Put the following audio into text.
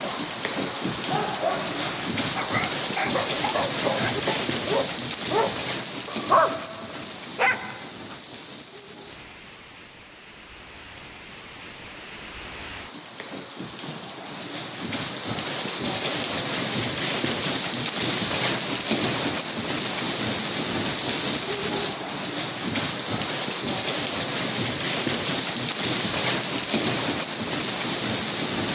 (no speech)